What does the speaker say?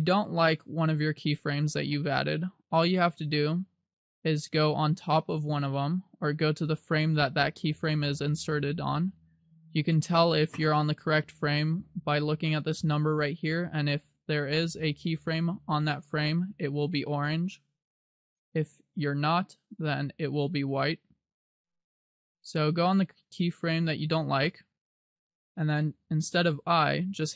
don't like one of your keyframes that you've added, all you have to do is go on top of one of them, or go to the frame that keyframe is inserted on. You can tell if you're on the correct frame by looking at this number right here, and if there is a keyframe on that frame, it will be orange. If you're not, then it will be white. So go on the keyframe that you don't like, and then instead of I, just